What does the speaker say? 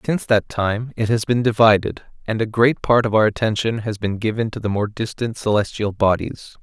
Since that time, it has been divided, and a great part of our attention has been given to the more distant celestial bodies.